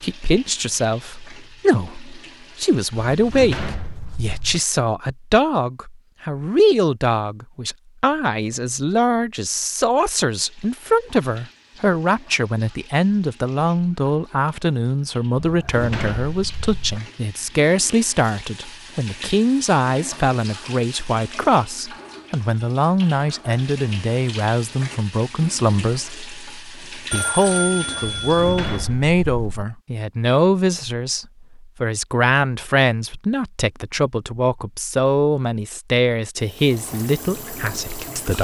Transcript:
She pinched herself. No, she was wide awake. Yet she saw a dog, a real dog, with eyes as large as saucers in front of her. Her rapture when at the end of the long, dull afternoons her mother returned to her was touching. They had scarcely started when the king's eyes fell on a great white cross, and when the long night ended and day roused them from broken slumbers, behold, the world was made over. He had no visitors, for his grand friends would not take the trouble to walk up so many stairs to his little attic.